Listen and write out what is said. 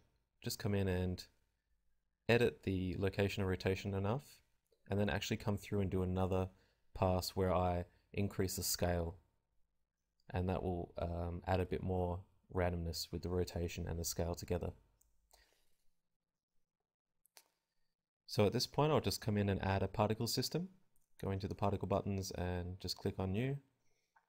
just come in and edit the location of rotation enough, and then actually come through and do another pass where I increase the scale, and that will add a bit more randomness with the rotation and the scale together. So at this point I'll just come in and add a particle system. Go into the particle buttons and just click on new,